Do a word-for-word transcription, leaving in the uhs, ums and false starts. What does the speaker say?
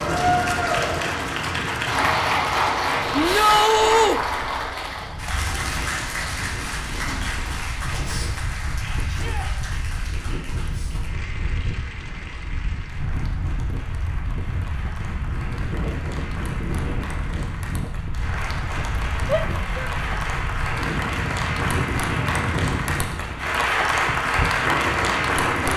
No!